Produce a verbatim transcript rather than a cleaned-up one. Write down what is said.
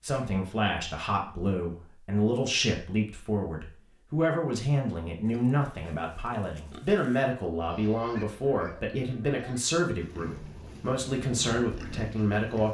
Something flashed a hot blue, and the little ship leaped forward. Whoever was handling it knew nothing about piloting. It had been a medical lobby long before, but it had been a conservative group, mostly concerned with protecting medical